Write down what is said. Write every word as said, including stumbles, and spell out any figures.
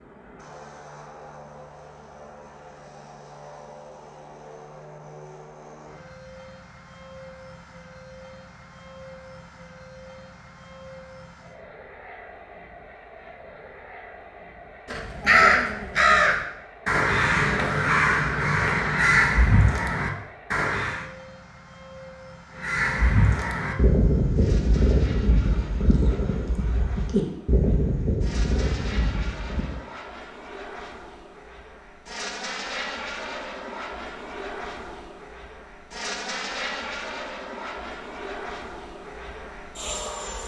(no speech)